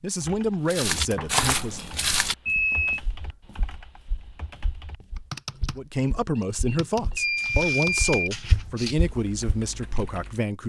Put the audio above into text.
Mrs. Wyndham rarely said a thankless what came uppermost in her thoughts, or one's soul, for the iniquities of Mr. Pocock Vancouver.